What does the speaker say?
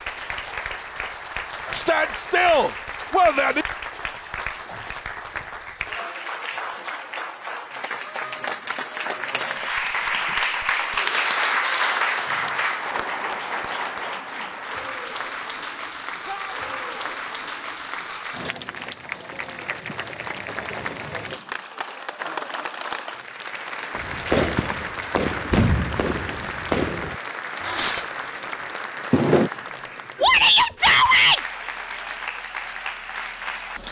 Stand still. Well then.